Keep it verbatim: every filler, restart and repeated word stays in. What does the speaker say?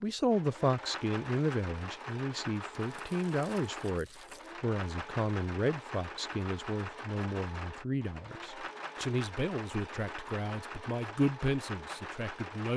We sold the fox skin in the village and received thirteen dollars for it, whereas a common red fox skin is worth no more than three dollars. These bells would attract crowds, but my good pencils attracted no